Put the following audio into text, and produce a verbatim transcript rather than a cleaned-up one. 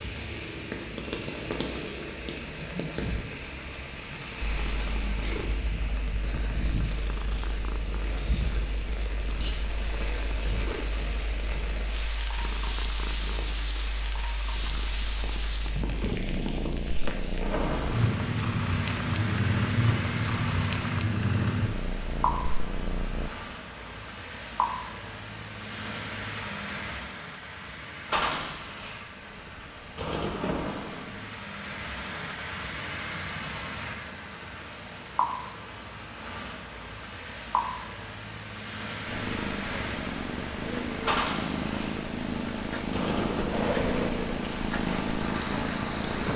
(no speech)